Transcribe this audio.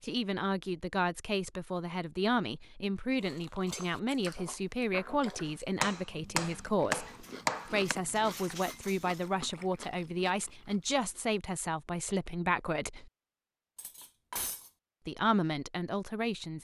He even argued the guard's case before the head of the army, imprudently pointing out many of his superior qualities in advocating his cause. Grace herself was wet through by the rush of water over the ice and just saved herself by slipping backward. The armament and alterations